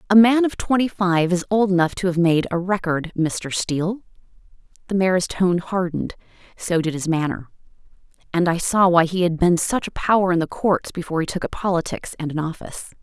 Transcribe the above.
A man of 25 is old enough to have made a record, Mr. Steele. The mayor's tone hardened. So did his manner. And I saw why he had been such a power in the courts before he took up politics and an office.